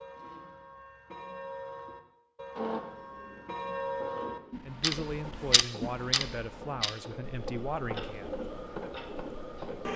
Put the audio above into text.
And busily employed in watering a bed of flowers with an empty watering can.